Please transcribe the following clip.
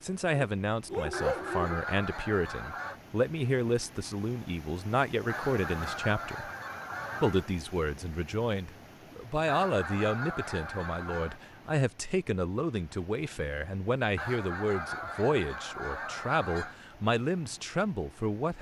Since I have announced myself a farmer and a Puritan, let me here list the saloon evils not yet recorded in this chapter. Pulled at these words and rejoined, By Allah the Omnipotent, O my lord, I have taken a loathing to wayfare, and when I hear the words voyage or travel, my limbs tremble for what